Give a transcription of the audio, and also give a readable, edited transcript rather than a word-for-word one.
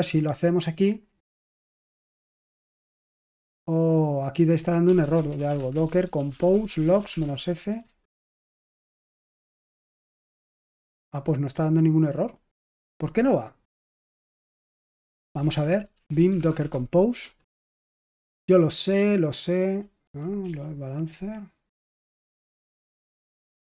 Si lo hacemos aquí... Oh, aquí te está dando un error de algo. Docker compose logs -f. Ah, pues no está dando ningún error. ¿Por qué no va? Vamos a ver. Vim docker compose. Yo lo sé. Balancer.